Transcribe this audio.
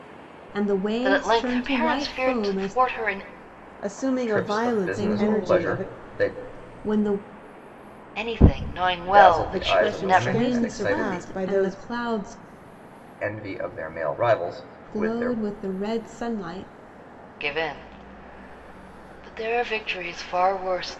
and the waves turned to white foam assuming a violence and energy of it. Anything, knowing well that she was never surpassed by those clouds, envy of their male rivals, glowed with the red sunlight. Give in. But there are victories far worse